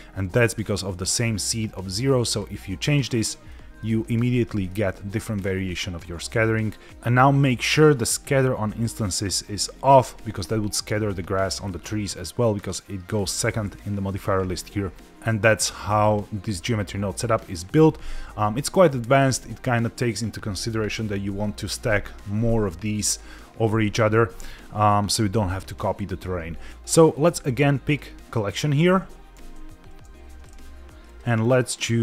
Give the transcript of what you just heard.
and that's because of the same seed of 0. So if you change this, you immediately get different variation of your scattering. And now make sure the scatter on instances is off, because that would scatter the grass on the trees as well, because it goes second in the modifier list here. And that's how this geometry node setup is built. It's quite advanced. It kind of takes into consideration that you want to stack more of these over each other, so you don't have to copy the terrain. So let's again pick collection here, and let's choose